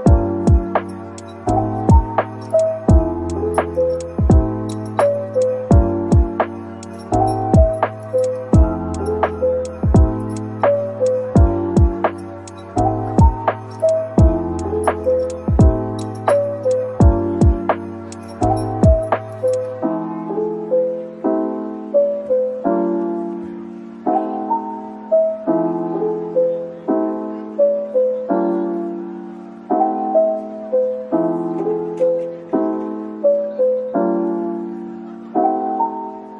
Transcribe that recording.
(no speech)